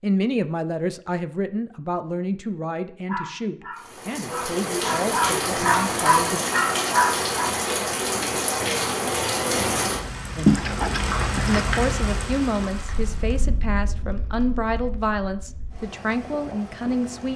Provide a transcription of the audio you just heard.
In many of my letters, I have written about learning to ride and to shoot, and I've told you all that I'm part of the shoot. In the course of a few moments, his face had passed from unbridled violence to tranquil and cunning sweetness.